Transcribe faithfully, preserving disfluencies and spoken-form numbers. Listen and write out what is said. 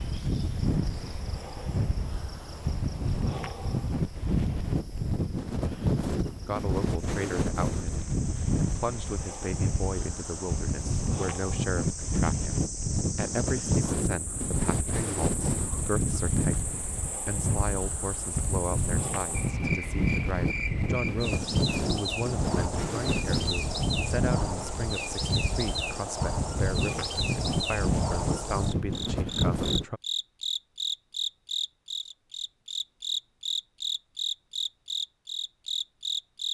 Got a local trader the outfit, and plunged with his baby boy into the wilderness, where no sheriff could track him. At every steep ascent, the pack train halts, girths are tightened, and sly old horses blow out their sides to deceive the driver. John Rose, who was one of the men behind Caribou, set out in the spring of sixty-three to prospect the Bear River country. Firewater was found to be the chief cause of the trouble.